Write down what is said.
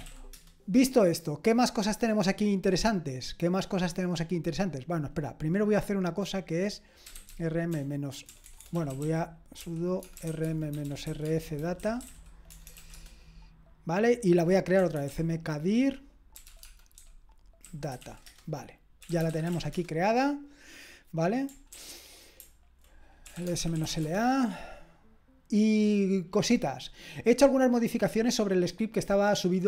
Visto esto, ¿qué más cosas tenemos aquí interesantes? Bueno, espera, primero voy a hacer una cosa que es voy a sudo rm-rf data, ¿vale? Y la voy a crear otra vez, mkdir data, ¿vale? Ya la tenemos aquí creada, ¿vale? ls-la. Y cositas. He hecho algunas modificaciones sobre el script que estaba subido